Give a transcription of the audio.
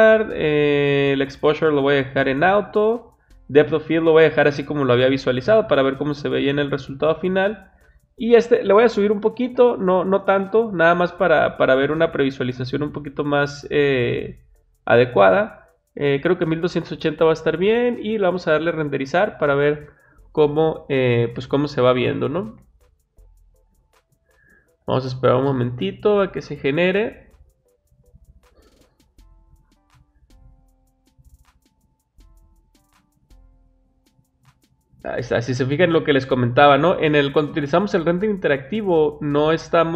El exposure lo voy a dejar en auto. Depth of field lo voy a dejar así como lo había visualizado para ver cómo se veía en el resultado final. Y le voy a subir un poquito, no tanto, nada más para ver una previsualización un poquito más adecuada. Creo que 1280 va a estar bien y le vamos a darle renderizar para ver cómo se va viendo, ¿no? Vamos a esperar un momentito a que se genere. Ahí está. Si se fijan lo que les comentaba, ¿no? Cuando utilizamos el render interactivo no estamos